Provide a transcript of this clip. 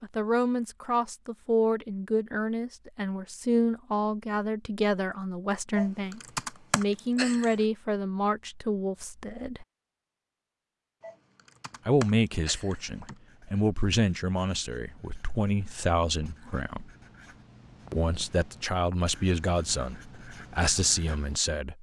But the Romans crossed the ford in good earnest and were soon all gathered together on the western bank, making them ready for the march to Wulfstead. I will make his fortune, and will present your monastery with 20,000 crowns. Once that the child must be his godson, asked to see him and said,